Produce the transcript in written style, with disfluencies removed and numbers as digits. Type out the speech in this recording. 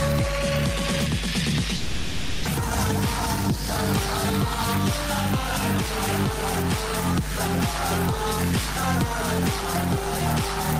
(no speech)